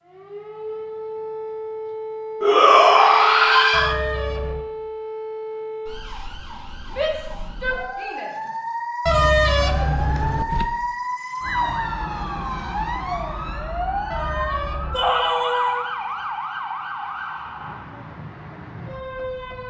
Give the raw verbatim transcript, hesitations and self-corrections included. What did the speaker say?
Mister Peanut!